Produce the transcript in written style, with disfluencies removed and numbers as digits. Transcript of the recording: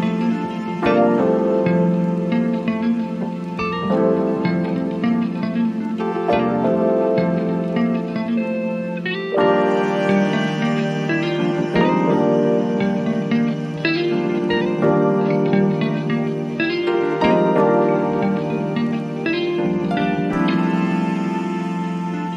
(no speech)